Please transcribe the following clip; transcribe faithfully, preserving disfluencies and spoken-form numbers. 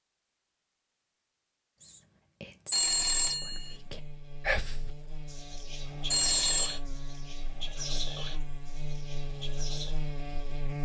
It's what we can have.